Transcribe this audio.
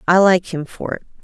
I like him for it.